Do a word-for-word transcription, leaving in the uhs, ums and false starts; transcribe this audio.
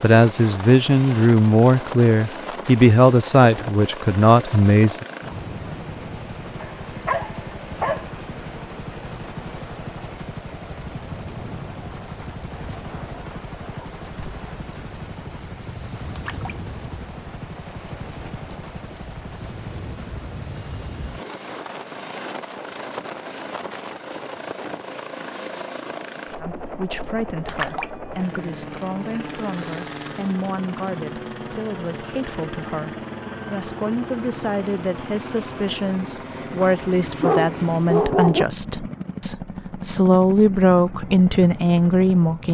But as his vision grew more clear, he beheld a sight which could not amaze him. Which frightened her, and grew stronger and stronger and more unguarded, till it was hateful to her. Raskolnikov decided that his suspicions were, at least for that moment, unjust. Slowly broke into an angry, mocking